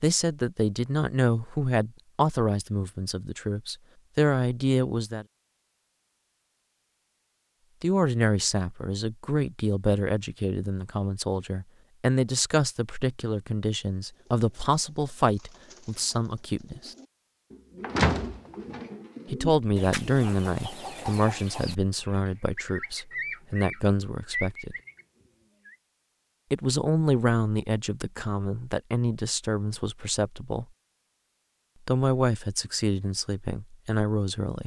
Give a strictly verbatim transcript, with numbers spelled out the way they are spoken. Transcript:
They said that they did not know who had authorized the movements of the troops. Their idea was that the ordinary sapper is a great deal better educated than the common soldier, and they discussed the particular conditions of the possible fight with some acuteness. He told me that during the night, the Martians had been surrounded by troops, and that guns were expected. It was only round the edge of the common that any disturbance was perceptible, though my wife had succeeded in sleeping, and I rose early.